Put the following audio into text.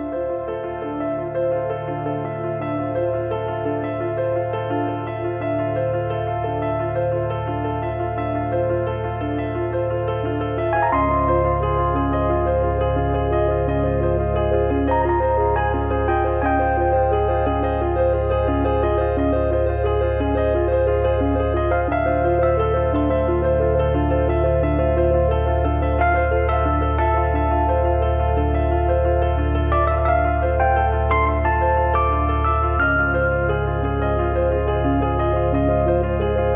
(no speech)